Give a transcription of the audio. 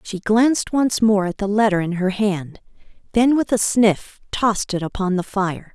She glanced once more at the letter in her hand, then with a sniff tossed it upon the fire.